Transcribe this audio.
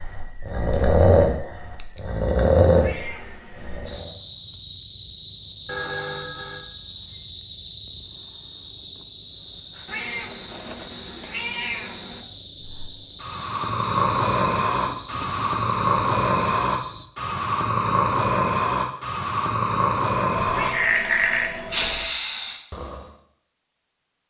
(no speech)